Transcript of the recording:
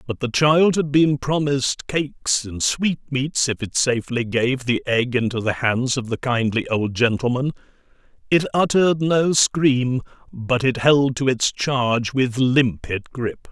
But the child had been promised cakes and sweetmeats if it safely gave the egg into the hands of the kindly old gentleman. It uttered no scream, but it held to its charge with limpid grip.